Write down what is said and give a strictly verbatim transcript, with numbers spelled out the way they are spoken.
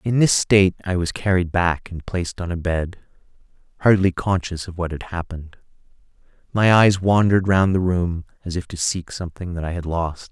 In this state, I was carried back and placed on a bed, hardly conscious of what had happened. My eyes wandered round the room as if to seek something that I had lost.